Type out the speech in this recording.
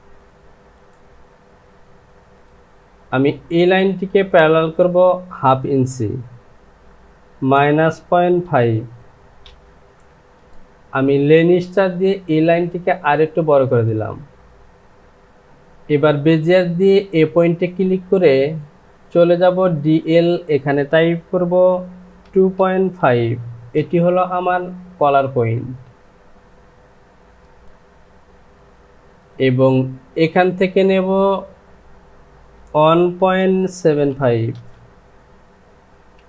আমি এই লাইনটিকে প্যারালাল করব হাফ ইঞ্চি -0.5। আমি লেন স্টার দিয়ে এই লাইনটিকে আরেকটু বড় করে দিলাম। এবার বেজিয়ার দিয়ে এ পয়েন্টে ক্লিক করে চলে যাব ডিএল, এখানে টাইপ করব 2.5। এটি হলো আমার কলার পয়েন্ট এবং এখান থেকে নেব 1.75।